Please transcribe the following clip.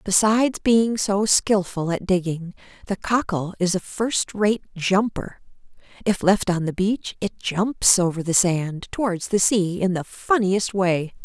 Besides being so skillful at digging, the cockle is a first-rate jumper. If left on the beach, it jumps over the sand towards the sea in the funniest way.